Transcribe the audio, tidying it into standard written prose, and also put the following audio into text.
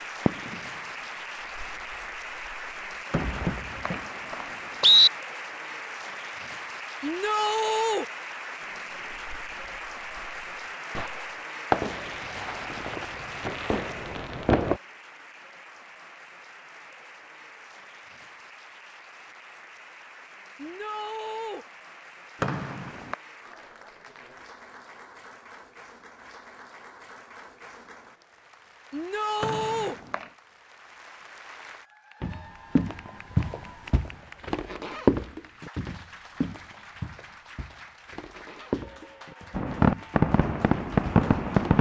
No! No! No!